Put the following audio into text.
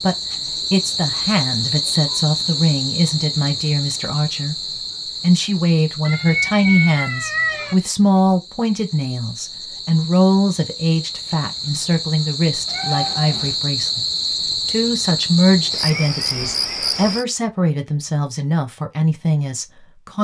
But it's the hand that sets off the ring, isn't it, my dear Mr. Archer? And she waved one of her tiny hands with small, pointed nails and rolls of aged fat encircling the wrist like ivory bracelet. Two such merged identities ever separated themselves enough for anything as